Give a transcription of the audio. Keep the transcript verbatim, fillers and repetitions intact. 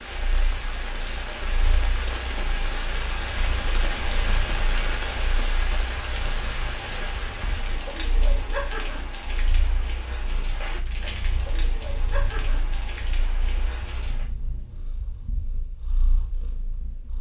(no speech)